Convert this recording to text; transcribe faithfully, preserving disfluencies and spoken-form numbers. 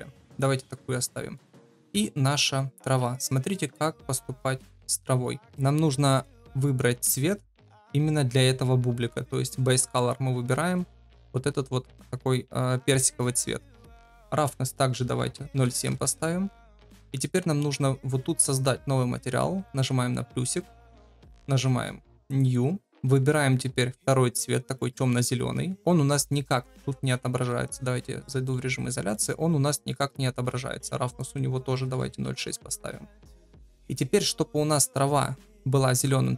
Давайте такую оставим. И наша трава. Смотрите, как поступать с травой. Нам нужно выбрать цвет именно для этого бублика. То есть Base Color мы выбираем вот этот вот такой э, персиковый цвет. Roughness также давайте ноль целых семь поставим. И теперь нам нужно вот тут создать новый материал. Нажимаем на плюсик. Нажимаем New. Выбираем теперь второй цвет, такой темно-зеленый. Он у нас никак тут не отображается. Давайте зайду в режим изоляции. Он у нас никак не отображается. Roughness у него тоже давайте ноль целых шесть поставим. И теперь, чтобы у нас трава была зеленым